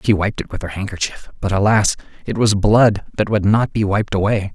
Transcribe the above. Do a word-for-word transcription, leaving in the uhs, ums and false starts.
He wiped it with her handkerchief, but alas, it was blood that would not be wiped away.